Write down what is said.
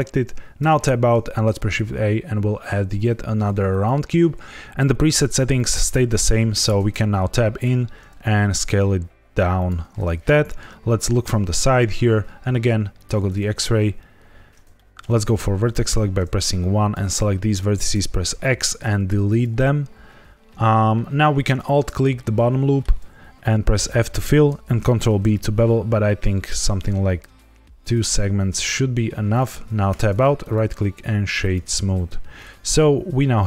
select it. Now tab out and let's press Shift A and we'll add yet another round cube, and the preset settings stay the same, so we can now tab in and scale it down like that. Let's look from the side here and again toggle the X-ray. Let's go for vertex select by pressing 1 and select these vertices, press X and delete them. Now we can alt click the bottom loop and press F to fill and Ctrl B to bevel, but I think something like 2 segments should be enough. Now tab out, right click and shade smooth. So we now